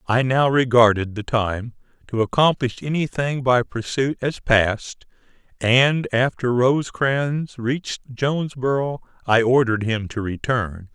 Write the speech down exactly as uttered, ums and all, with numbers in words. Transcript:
I now regarded the time to accomplish anything by pursuit as past, and after Rosecrans reached Jonesboro, I ordered him to return,